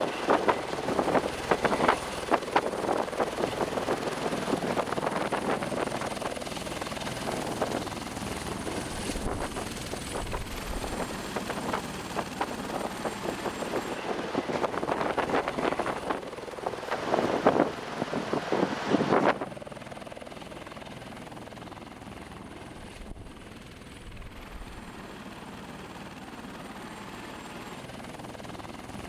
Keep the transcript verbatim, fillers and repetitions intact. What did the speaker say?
(no speech)